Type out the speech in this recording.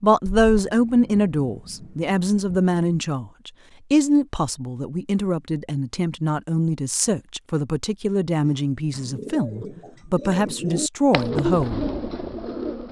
But those open inner doors, the absence of the man in charge, isn't it possible that we interrupted an attempt not only to search for the particular damaging pieces of film, but perhaps to destroy the whole?